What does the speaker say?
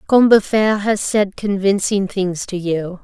Combeferre has said convincing things to you.